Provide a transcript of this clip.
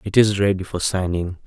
It is ready for signing.